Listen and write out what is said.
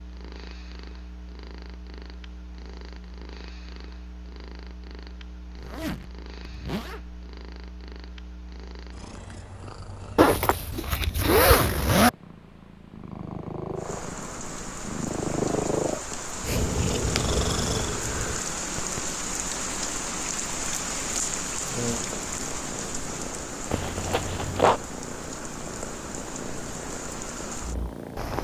(no speech)